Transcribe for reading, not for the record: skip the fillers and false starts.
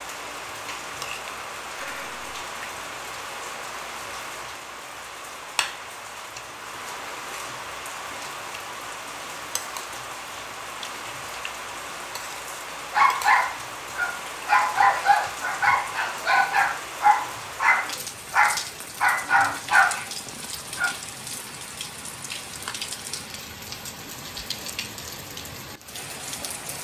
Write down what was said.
(no speech)